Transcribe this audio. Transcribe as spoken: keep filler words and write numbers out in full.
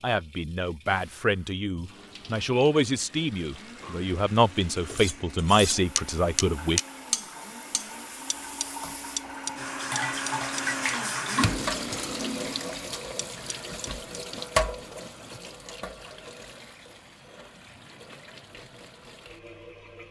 I have been no bad friend to you, and I shall always esteem you, though you have not been so faithful to my secrets as I could have wished.